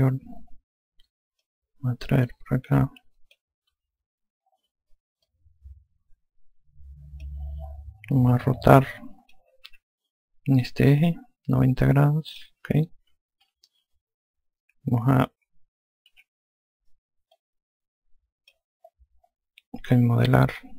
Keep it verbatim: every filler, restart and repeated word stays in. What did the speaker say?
Voy a traer por acá. Vamos a rotar en este eje noventa grados. Ok. Vamos a okay, modelar